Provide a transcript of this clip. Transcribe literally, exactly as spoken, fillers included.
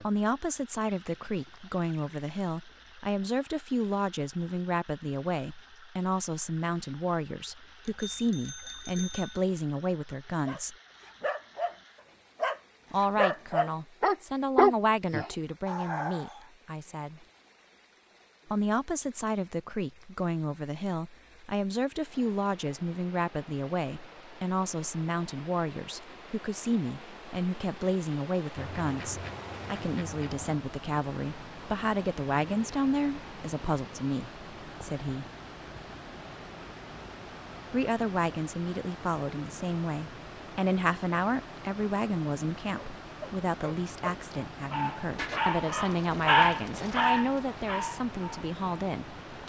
On the opposite side of the creek, going over the hill, I observed a few lodges moving rapidly away, and also some mounted warriors, who could see me, and who kept blazing away with their guns. "All right, Colonel, send along a wagon or two to bring in the meat," I said. On the opposite side of the creek, going over the hill, I observed a few lodges moving rapidly away, and also some mounted warriors, who could see me, and who kept blazing away with their guns. I can easily descend with the cavalry, but how to get the wagons down there is a puzzle to me," said he. Three other wagons immediately followed in the same way, and in half an hour every wagon was in camp, without the least accident having occurred. "I bet of sending out my wagons until I know that there is something to be hauled in,